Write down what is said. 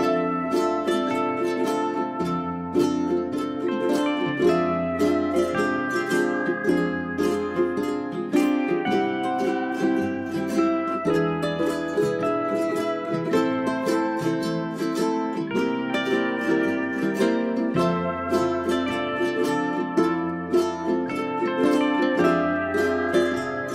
(no speech)